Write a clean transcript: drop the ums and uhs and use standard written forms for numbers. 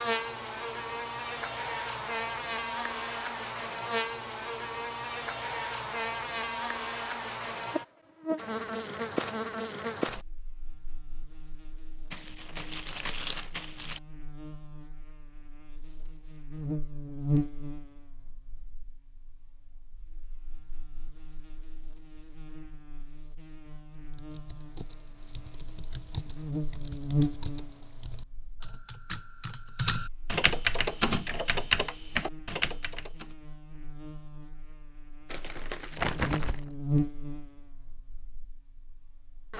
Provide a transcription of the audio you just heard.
(no speech)